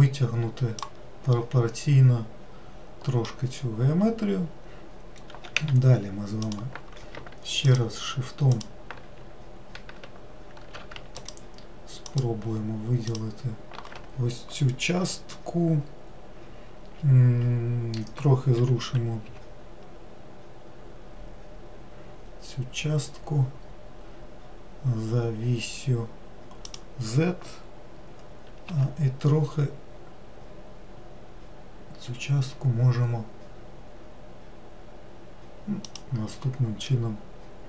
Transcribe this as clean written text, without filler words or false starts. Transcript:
витягнути пропорційно трошки цю геометрію. Далі ми з вами ще раз шифтом спробуємо виділити ось цю частку. Трохи зрушимо цю частку за вісю Z і трохи цю частку можемо наступним чином